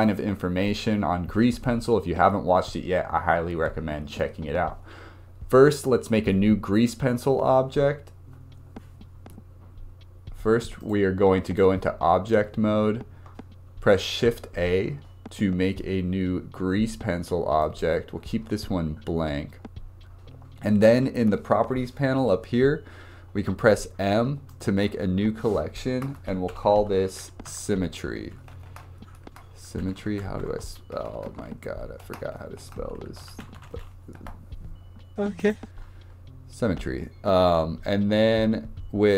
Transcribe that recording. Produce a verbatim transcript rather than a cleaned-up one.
of information on Grease Pencil. If you haven't watched it yet, I highly recommend checking it out. First, let's make a new Grease Pencil object. First, we are going to go into object mode, press Shift A to make a new Grease Pencil object. We'll keep this one blank. And then in the properties panel up here, we can press M to make a new collection, and we'll call this Symmetry. Symmetry, how do I spell? Oh my god, I forgot how to spell this. Okay. Symmetry. Um, and then with